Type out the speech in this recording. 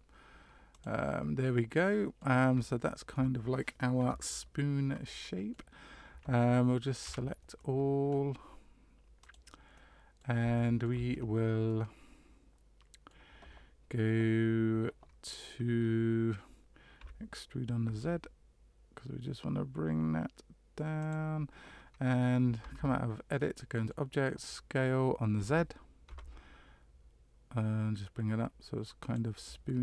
There we go. So that's kind of like our spoon shape. We'll just select all, and we will go to extrude on the Z, because we just want to bring that down, and come out of edit, go into object, scale on the Z, and just bring it up so it's kind of spoon.